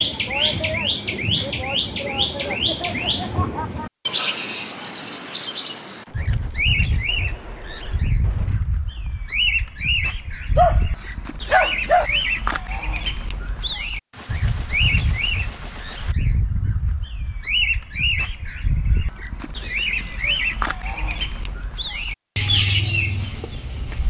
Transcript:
(no speech)